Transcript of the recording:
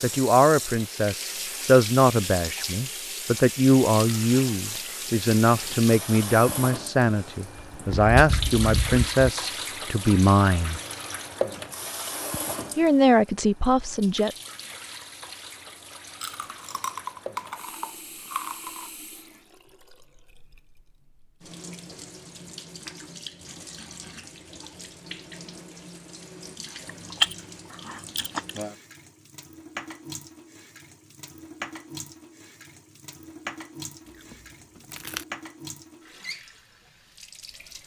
that you are a princess does not abash me, but that you are you is enough to make me doubt my sanity, as I ask you, my princess, to be mine. Here and there I could see puffs and jets.